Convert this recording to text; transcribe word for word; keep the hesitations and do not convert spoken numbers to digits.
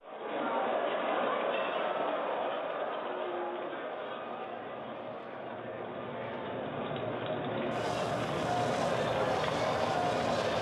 (no speech)